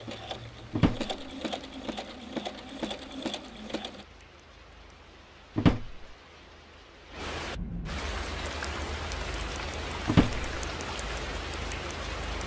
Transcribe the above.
(no speech)